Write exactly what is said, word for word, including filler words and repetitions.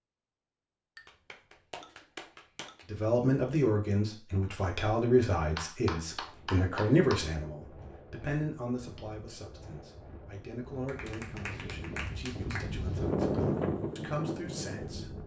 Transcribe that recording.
Development of the organs in which vitality resides is, in the carnivorous animal, dependent on the supply of a substance, identical in organic composition to chief constituents of its food, which comes through sense.